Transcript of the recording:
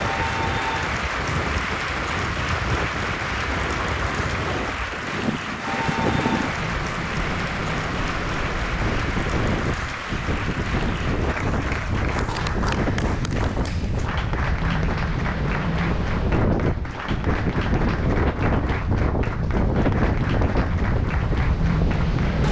(no speech)